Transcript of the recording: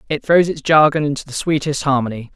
It throws its jargon into the sweetest harmony,